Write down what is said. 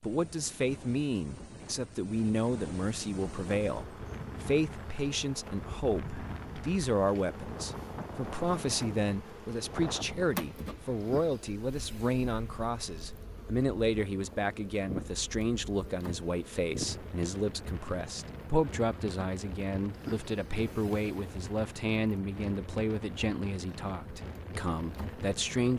But what does faith mean, except that we know that mercy will prevail? Faith, patience, and hope, these are our weapons. For prophecy, then, let us preach charity. For royalty, let us reign on crosses. A minute later, he was back again with a strange look on his white face, and his lips compressed. Pope dropped his eyes again, lifted a paperweight with his left hand, and began to play with it gently as he talked. Come, that strange